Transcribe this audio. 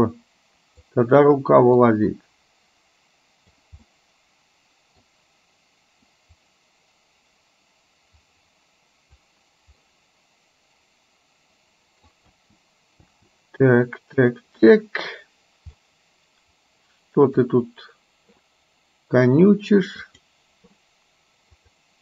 Тогда рука вылазит. Так. Что ты тут конючишь?